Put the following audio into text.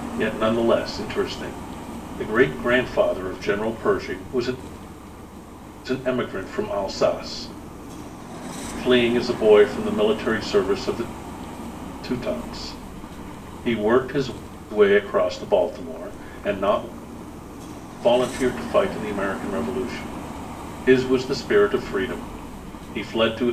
yet nonetheless interesting. The great-grandfather of General Pershing was an emigrant from Alsace, fleeing as a boy from the military service of the Teutons. He worked his way across to Baltimore and not volunteered to fight in the American Revolution. His was the spirit of freedom. He fled to